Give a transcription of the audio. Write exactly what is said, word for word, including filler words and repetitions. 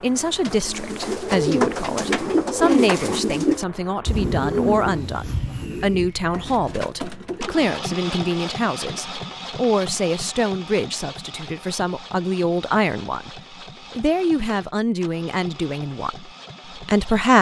In such a district, as you would call it, some neighbors think that something ought to be done or undone. A new town hall built, the clearance of inconvenient houses, or say a stone bridge substituted for some ugly old iron one. There you have undoing and doing in one. And perhaps